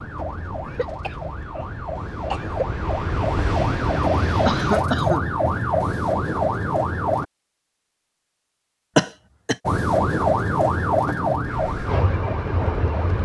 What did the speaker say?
(no speech)